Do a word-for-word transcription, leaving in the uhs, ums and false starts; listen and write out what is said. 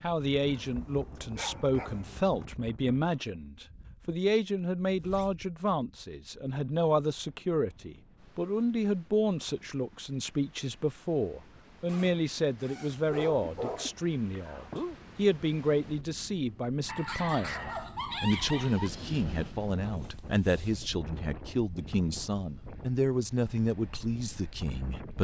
How the agent looked and spoke and felt may be imagined, for the agent had made large advances and had no other security. But Undy had borne such looks and speeches before, and merely said that it was very odd, extremely odd. He had been greatly deceived by Mister Pyle, and the children of his king had fallen out, and that his children had killed the king's son, and there was nothing that would please the king but